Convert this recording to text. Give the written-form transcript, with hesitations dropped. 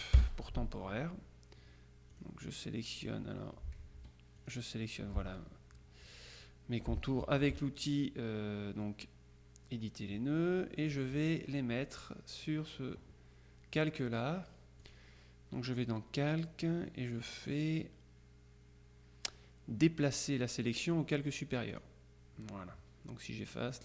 pour temporaire. Donc je sélectionne, voilà mes contours avec l'outil donc éditer les nœuds, et je vais les mettre sur ce calque là. Donc je vais dans calque et je fais déplacer la sélection au calque supérieur. Voilà. Donc si j'efface,